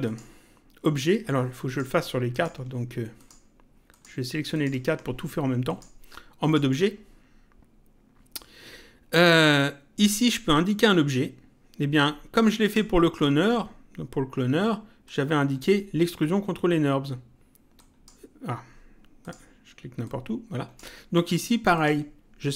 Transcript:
objet. Alors, il faut que je le fasse sur les 4. Donc, je vais sélectionner les 4 pour tout faire en même temps. En mode objet. Ici, je peux indiquer un objet. Eh bien, comme je l'ai fait pour le cloneur, j'avais indiqué l'extrusion contrôler NURBS. Ah, je clique n'importe où. Voilà. Donc ici, pareil.